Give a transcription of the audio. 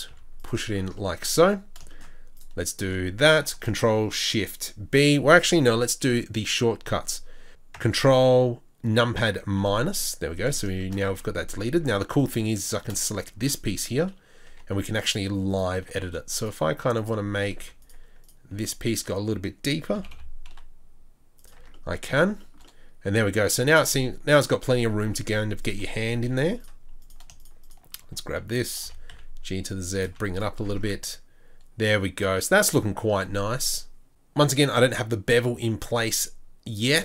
push it in like so. Let's do that. Control-Shift-B. Well, actually, no, let's do the shortcuts. Control numpad minus. There we go. So now we've got that deleted. Now, the cool thing is I can select this piece here and we can actually live edit it. So if I kind of want to make this piece go a little bit deeper, I can. And there we go. So now it's got plenty of room to go and get your hand in there. Let's grab this, G to the Z, bring it up a little bit. There we go. So that's looking quite nice. Once again, I don't have the bevel in place yet.